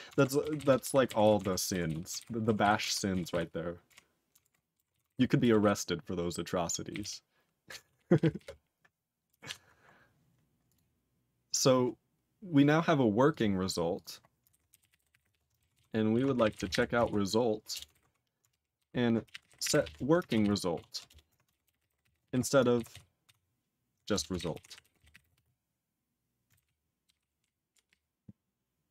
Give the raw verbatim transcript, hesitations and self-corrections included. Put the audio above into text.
That's that's like all the sins, the, the bash sins right there. You could be arrested for those atrocities. So we now have a working result, and we would like to check out results and set working result instead of just result.